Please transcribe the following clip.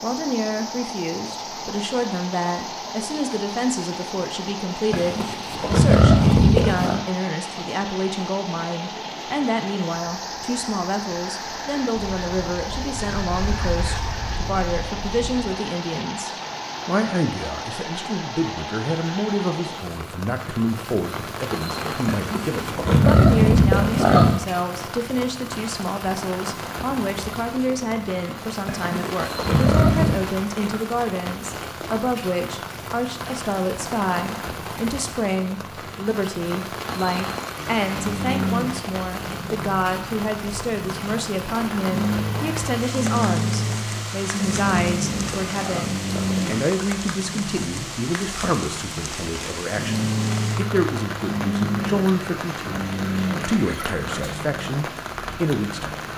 Aldenier refused, but assured them that, as soon as the defenses of the fort should be completed, a search would be begun in earnest for the Appalachian gold mine, and that meanwhile 2 small vessels, then building on the river, should be sent along the coast to barter for provisions with the Indians. My idea is that Mr. Bigwigger had a motive of his own for not coming forward with evidence that he might give us. The buccaneers now bestirred themselves to finish the 2 small vessels on which the carpenters had been for some time at work. The door had opened into the gardens, above which arched a starlit sky, into spring, liberty, life, and to thank once more the God who had bestowed this mercy upon him, he extended his arms, raising his eyes toward heaven. And I agree to discontinue even this harmless superintendence of our action, if there is a good reason shown for continuing to your entire satisfaction in a week's time.